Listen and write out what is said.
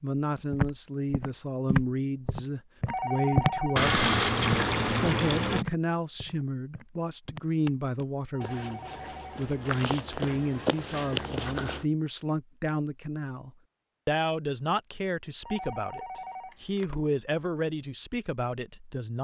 Monotonously the solemn reeds waved to our passing. Ahead the canal shimmered, blotched green by the water weeds. With a grinding swing and seesaw of sound, the steamer slunk down the canal. Tao does not care to speak about it. He who is ever ready to speak about it does not